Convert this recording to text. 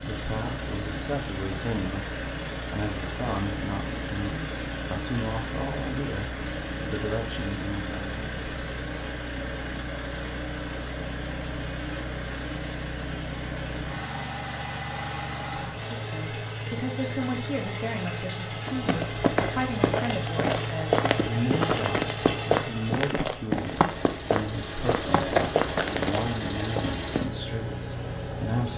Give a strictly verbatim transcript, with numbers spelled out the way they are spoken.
This path was excessively sinuous, and as the sun could not be seen, I soon lost all idea of the directions in which I was moving. Listen, because there's someone here who very much wishes to see you. Quite an old friend of yours, he says. No doubt there is some more peculiar in his person than one man in the streets, and I am